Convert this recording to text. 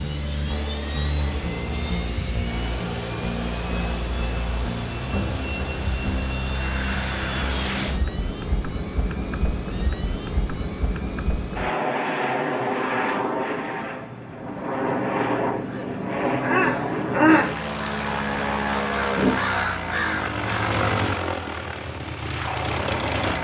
(no speech)